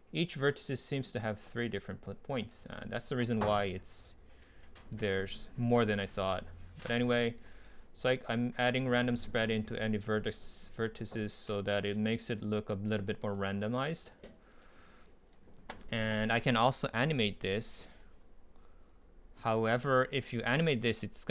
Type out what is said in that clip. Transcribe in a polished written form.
Each vertex seems to have 3 different points. That's the reason why there's more than I thought. But anyway, so I'm adding random spread into any vertices so that it makes it look a little bit more randomized. And I can also animate this. However, if you animate this, it's